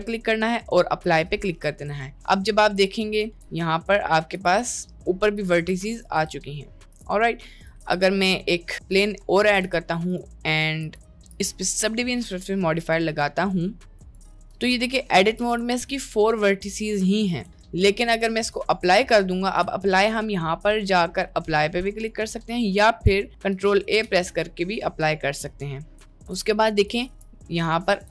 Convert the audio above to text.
Click करना है और अप्लाई पे क्लिक कर देना है। अब जब आप देखेंगे यहाँ पर आपके पास ऊपर भी वर्टिसेस आ चुकी हैं। ऑलराइट, अगर मैं एक प्लेन और ऐड करता हूँ एंड इस पर सब डिवीजन सरफेस मॉडिफायर लगाता हूँ तो ये देखिए एडिट मोड में इसकी 4 वर्टिसेस ही हैं। लेकिन अगर मैं इसको अप्लाई कर दूंगा, अब अप्लाई हम यहाँ पर जाकर अप्लाई पे भी क्लिक कर सकते हैं या फिर Ctrl A प्रेस करके भी अप्लाई कर सकते हैं। उसके बाद देखें यहाँ पर